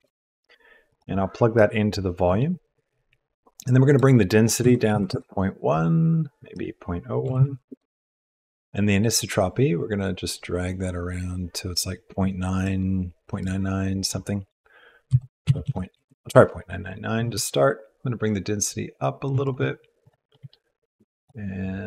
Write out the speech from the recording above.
And I'll plug that into the volume. And then we're going to bring the density down to 0.1, maybe 0.01. And the anisotropy, we're going to just drag that around till it's like 0.9, 0.99 something. I'll try 0.999 to start. I'm going to bring the density up a little bit. And